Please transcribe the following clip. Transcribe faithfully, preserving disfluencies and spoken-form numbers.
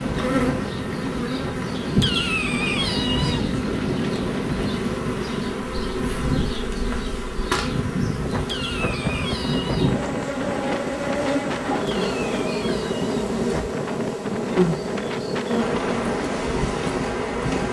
(no speech)